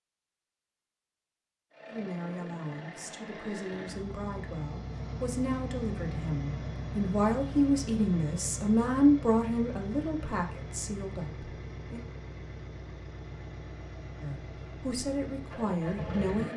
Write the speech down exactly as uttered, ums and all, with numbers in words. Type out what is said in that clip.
Ordinary allowance to the prisoners in Bridewell was now delivered him, and while he was eating this, a man brought him a little packet sealed up, who said it required no